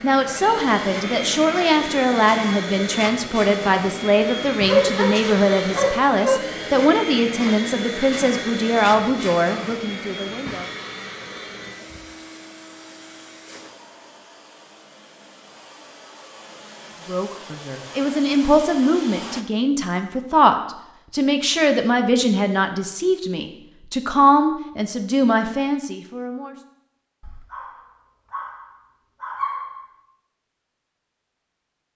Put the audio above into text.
Now it so happened that shortly after Aladdin had been transported by the Slave of the Ring to the neighborhood of his palace, that one of the attendants of the Princess Buddir al Buddoor, looking through the window, broke for her. It was an impulsive movement to gain time for thought, to make sure that my vision had not deceived me, to calm and subdue my fancy for a more